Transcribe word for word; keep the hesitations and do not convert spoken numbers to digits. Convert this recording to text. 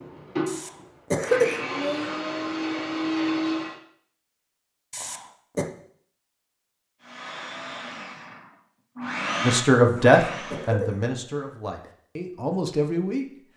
Minister of Death and the Minister of Life. Almost every week.